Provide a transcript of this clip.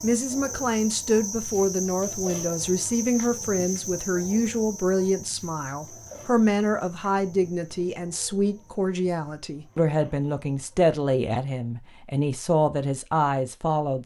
Mrs. McLean stood before the north windows, receiving her friends with her usual brilliant smile, her manner of high dignity and sweet cordiality. He had been looking steadily at him, and he saw that his eyes followed